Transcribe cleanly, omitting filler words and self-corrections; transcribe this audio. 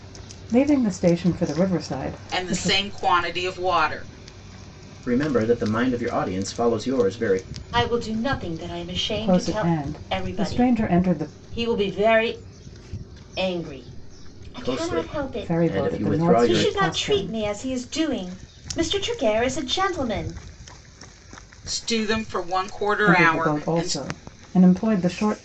Leaving the station for the riverside. And the same quantity of water. Remember that the mind of your audience follows yours very... I will do nothing that I am ashamed to tell everybody. The stranger entered the... He will be very angry. I cannot help it. Ferry boat at the north. He should not treat me as he is doing. Mr. Tregear is a gentleman. Stew them for 1/4 hour. And employed the short